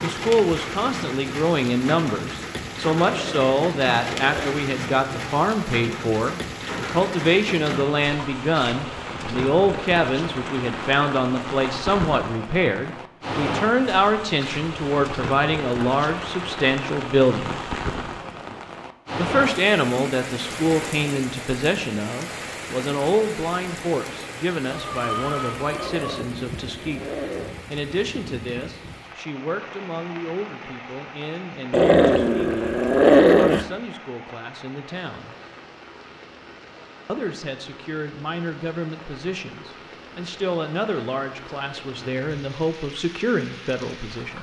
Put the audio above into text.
The school was constantly growing in numbers, so much so that after we had got the farm paid for, the cultivation of the land begun, and the old cabins which we had found on the place somewhat repaired, we turned our attention toward providing a large, substantial building. The first animal that the school came into possession of was an old blind horse given us by one of the white citizens of Tuskegee. In addition to this, she worked among the older people in and near Tuskegee, taught a Sunday school class in the town. Others had secured minor government positions, and still another large class was there in the hope of securing federal positions.